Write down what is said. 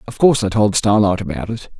Of course I told Starlight about it.